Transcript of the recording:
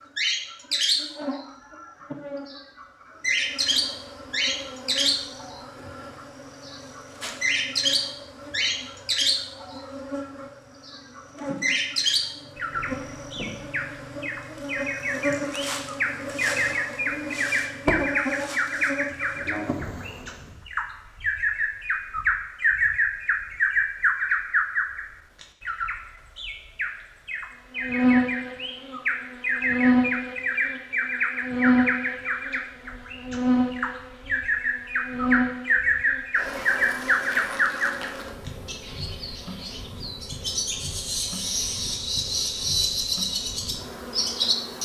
(no speech)